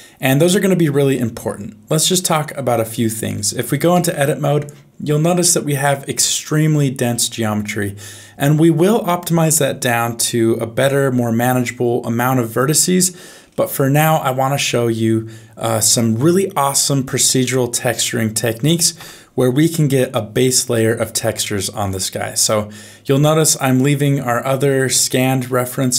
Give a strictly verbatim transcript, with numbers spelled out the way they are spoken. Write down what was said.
And those are going to be really important. Let's just talk about a few things. If we go into edit mode, you'll notice that we have extremely dense geometry, and we will optimize that down to a better, more manageable amount of vertices. But for now, I want to show you uh, some really awesome procedural texturing techniques where we can get a base layer of textures on this guy. So you'll notice I'm leaving our other scanned reference